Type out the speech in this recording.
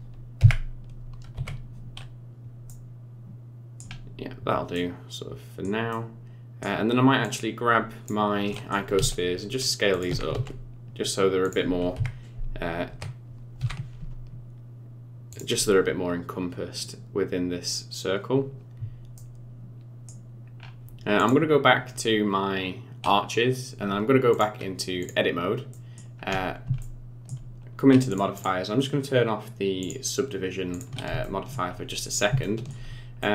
Yeah, that'll do sort of for now. And then I might actually grab my icospheres and just scale these up, just so they're a bit more, encompassed within this circle. I'm going to go back to my arches, and I'm going to go back into edit mode. Come into the modifiers. I'm just going to turn off the subdivision modifier for just a second.